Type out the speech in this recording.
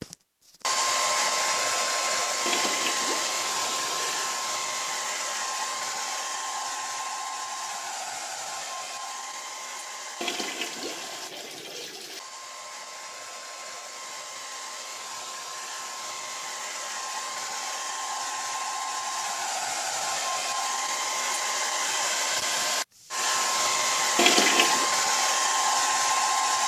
(no speech)